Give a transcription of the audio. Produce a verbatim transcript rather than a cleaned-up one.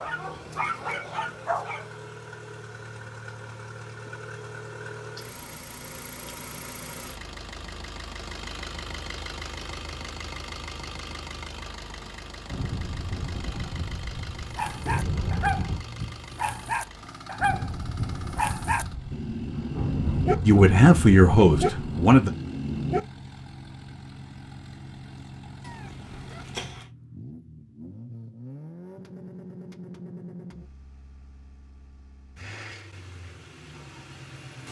You would have for your host one of the